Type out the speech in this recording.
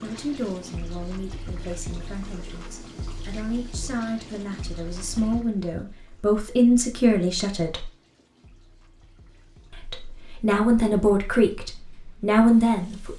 There were 2 doors in the wall immediately facing the front entrance, and on each side of the latter there was a small window, both insecurely shuttered. Now and then a board creaked. Now and then